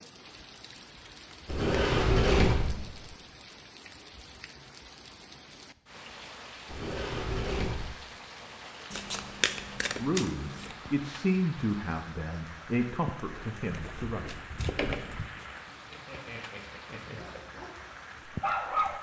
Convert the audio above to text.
Rude. It seemed to have been a comfort to him to write.